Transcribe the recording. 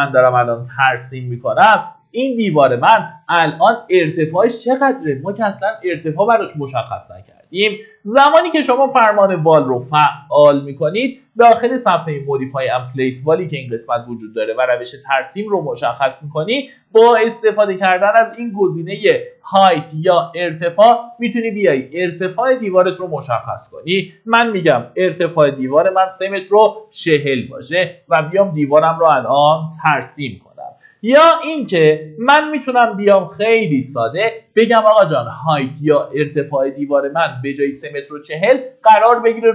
من دارم الان ترسیم میکنم، این دیوار من الان ارتفاعش چقدره؟ ما که اصلا ارتفاع براش مشخص نکردیم. زمانی که شما فرمان وال رو فعال میکنید، داخل صفحه مودیفای اند پلیس والی که این قسمت وجود داره و روش ترسیم رو مشخص میکنی، با استفاده کردن از این گزینه هایت یا ارتفاع میتونی بیای ارتفاع دیوارت رو مشخص کنی. من میگم ارتفاع دیوار من 3 متر و 40 باشه و بیام دیوارم رو الان ترسیم کنم. یا اینکه من میتونم بیام خیلی ساده بگم آقا جان هایت یا ارتفاع دیوار من به جای 3 متر و 40 قرار بگیره